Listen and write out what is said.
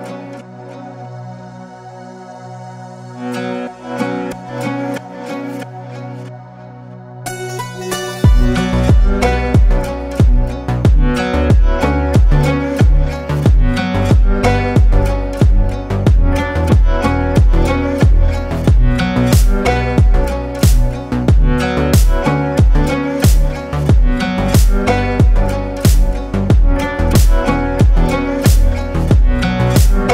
(no speech)